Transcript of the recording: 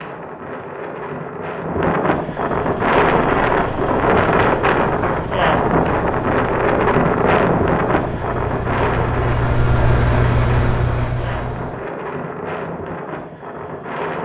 (no speech)